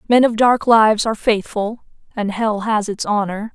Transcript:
Men of dark lives are faithful, and hell has its honor.